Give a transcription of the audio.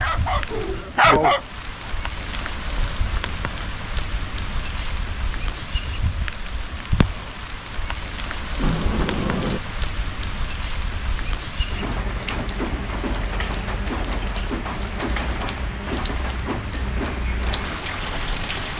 Oh.